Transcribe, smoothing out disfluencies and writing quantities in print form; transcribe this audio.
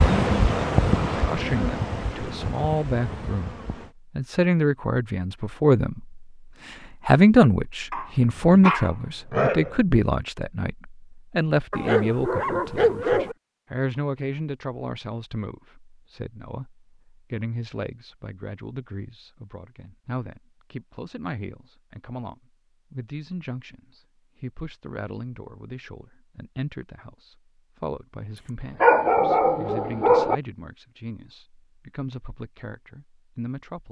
ushering them to a small back room and setting the required viands before them. Having done which, he informed the travelers that they could be lodged that night, and left the amiable couple to their refreshment. "There's no occasion to trouble ourselves to move," said Noah, getting his legs by gradual degrees abroad again. "Now then, keep close at my heels, and come along." With these injunctions, he pushed the rattling door with his shoulder, and entered the house, followed by his companion, exhibiting decided marks of genius, becomes a public character in the metropolis.